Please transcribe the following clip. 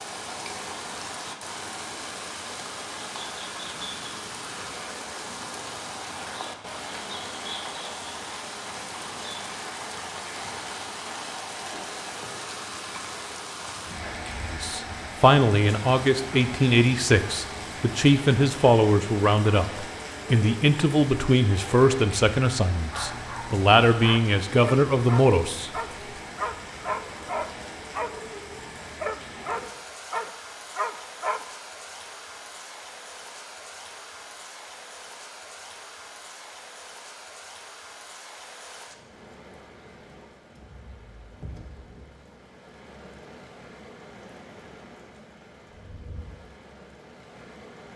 Finally, in August 1886, the chief and his followers were rounded up, in the interval between his first and second assignments, the latter being as governor of the Moros.